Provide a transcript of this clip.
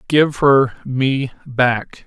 Give her me back.